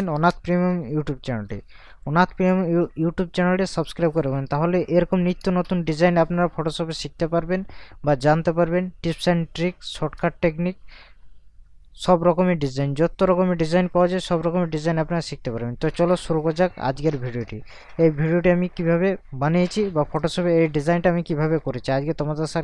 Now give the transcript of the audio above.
অনাথ premium YouTube চ্যানেলটি। অনাথ প্রিমিয়াম ইউটিউব চ্যানেলটি সাবস্ক্রাইব করবেন, তাহলে এরকম নিত্য নতুন ডিজাইন আপনারা ফটোশপে শিখতে পারবেন বা জানতে পারবেন। Tips and trick, shortcut technique, সব রকমের ডিজাইন, যত রকমের ডিজাইন পাওয়া যায় সব রকমের ডিজাইন আপনারা শিখতে পারবেন। তো চলো শুরু করা যাক আজকের ভিডিওটি। এই ভিডিওটি আমি কিভাবে বানিয়েছি বা ফটোশপে এই ডিজাইনটা আমি কিভাবে করেছি আজকে তোমাদের সাথে